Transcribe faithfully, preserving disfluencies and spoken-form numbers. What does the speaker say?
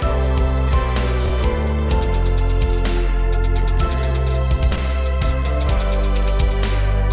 (no speech)